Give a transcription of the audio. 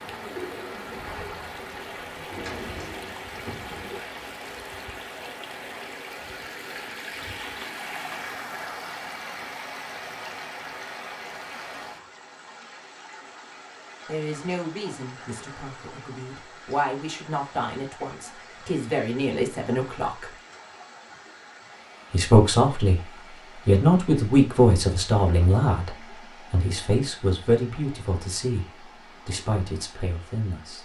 There is no reason, Mr. Parker agreed, why we should not dine at once. 'Tis very nearly 7 o'clock. He spoke softly, yet not with the weak voice of a starveling lad, and his face was very beautiful to see, despite its pale thinness.